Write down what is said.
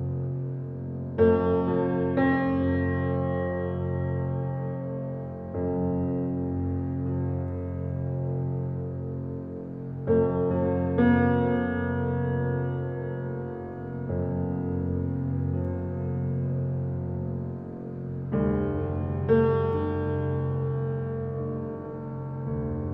(no speech)